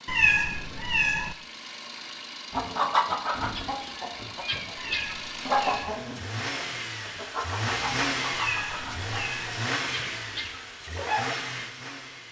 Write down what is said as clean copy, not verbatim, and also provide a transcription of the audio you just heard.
(no speech)